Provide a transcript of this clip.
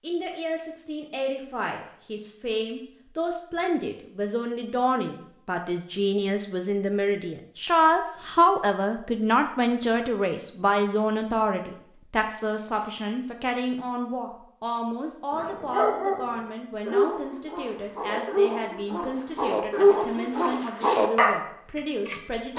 In the year 1685, his fame, though splendid, was only dawning, but his genius was in the meridian. Charles, however, could not venture to raise, by his own authority, taxes sufficient for carrying on war. Almost all the parts of the government were now constituted as they had been constituted at the commencement of the Civil War, produced prejudicial